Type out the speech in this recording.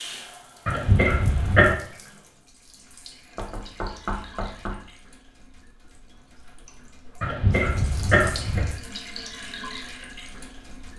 (no speech)